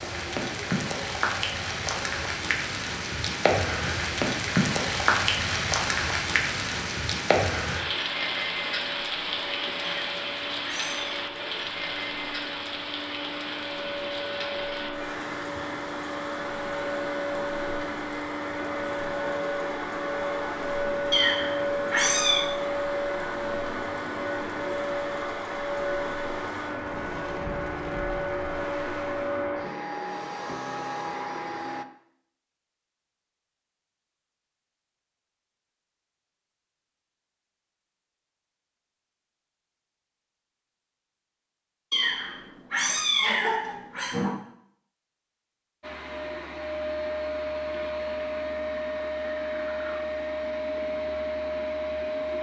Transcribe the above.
(no speech)